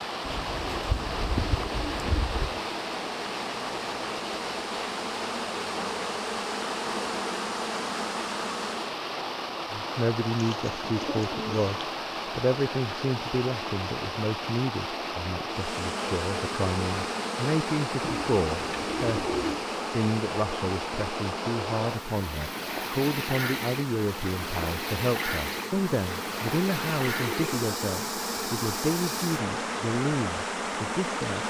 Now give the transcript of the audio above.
Nobody needs SQ's port at work, but everything seemed to be lacking that was most needed on that desolate shore of the Crimea. In 1854, Turkey, seeing that Russia was pressing too hard upon her, called upon the other European powers to help her. So then, within the hours and busy yourself with your daily duties, your means, to discharge